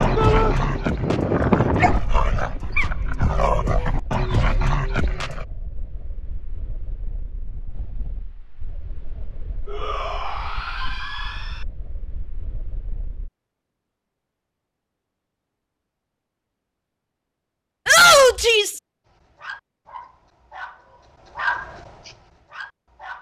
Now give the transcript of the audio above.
Oh, jeez!